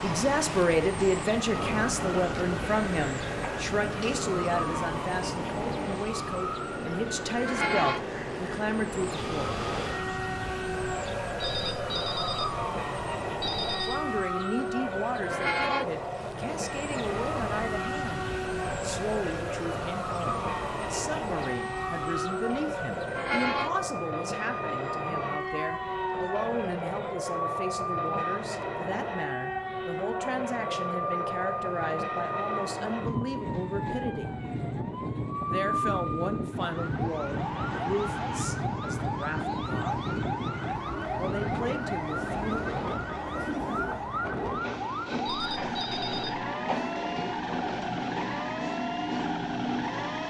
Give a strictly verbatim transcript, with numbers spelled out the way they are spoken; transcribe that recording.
Exasperated, the adventurer cast the weapon from him, shrugged hastily out of his unfastened coat and waistcoat, and hitched tight his belt, and clambered through the floor. Floundering in knee-deep waters that parted, cascading away on either hand. Slowly the truth came home. A submarine had risen beneath him. The impossible was happening to him out there, alone and helpless on the face of the waters. For that matter, the whole transaction had been characterized by almost unbelievable rapidity. There fell one final blow, ruthless as the wrath of God. While they plagued him with futile